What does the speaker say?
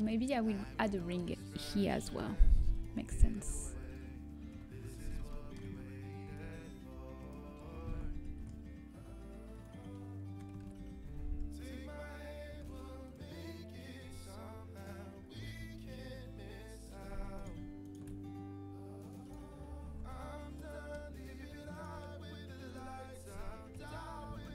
Maybe I will add a ring here as well. Makes sense.